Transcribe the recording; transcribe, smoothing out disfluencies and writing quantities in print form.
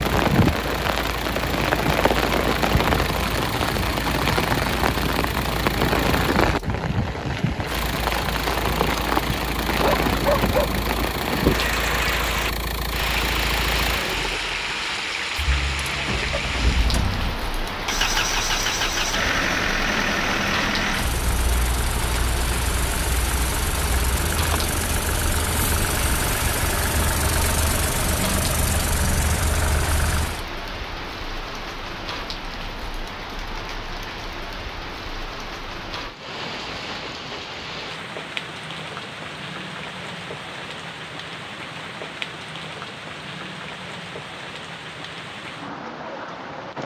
(no speech)